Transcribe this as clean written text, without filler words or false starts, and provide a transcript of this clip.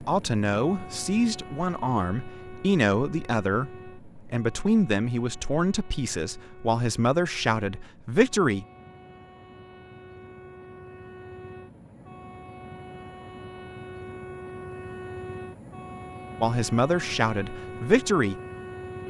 Autonoe seized one arm, Ino the other, and between them he was torn to pieces, while his mother shouted, "Victory!"